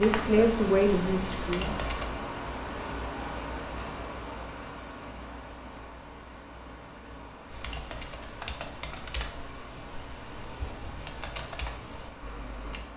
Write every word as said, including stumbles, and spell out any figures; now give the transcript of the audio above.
This place is way beautiful.